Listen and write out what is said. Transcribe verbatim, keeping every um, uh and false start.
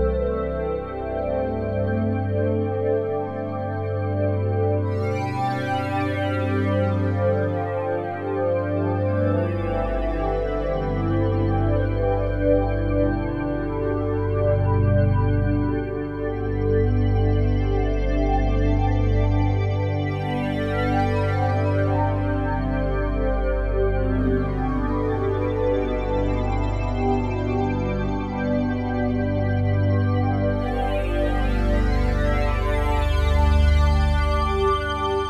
(no speech)